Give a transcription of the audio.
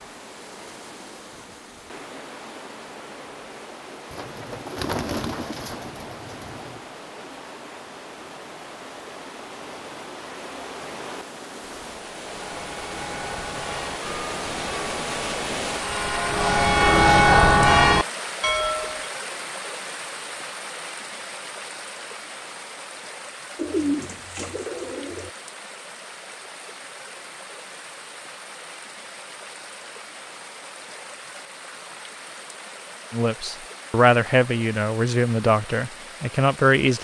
Lips. Rather heavy, you know, resumed the doctor. I cannot very easily